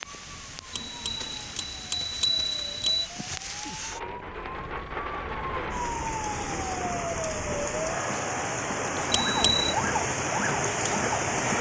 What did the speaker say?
(no speech)